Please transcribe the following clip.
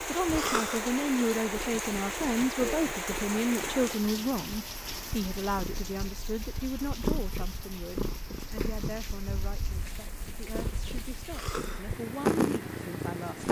But on this matter, the men who had overtaken our friends were both of the opinion that Chiltern was wrong. He had allowed it to be understood that he would not draw Trumston Wood, and he had therefore no right to expect that the earth should be stopped, and for 1 week since I last